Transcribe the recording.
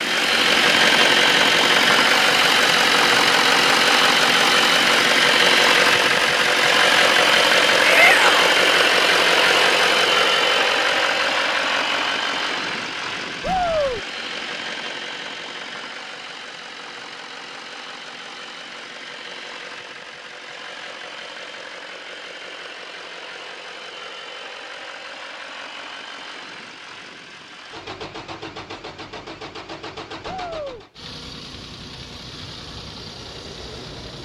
(no speech)